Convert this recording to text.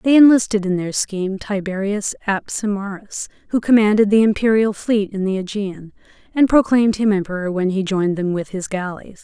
They enlisted in their scheme Tiberius Apsimarus, who commanded the imperial fleet in the Aegean, and proclaimed him emperor when he joined them with his galleys.